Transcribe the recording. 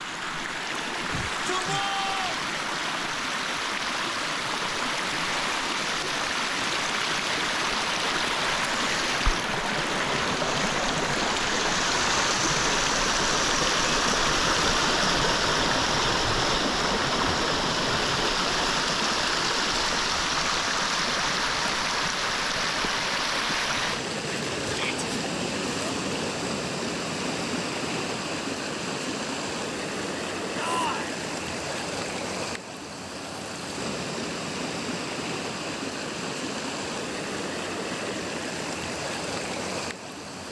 (no speech)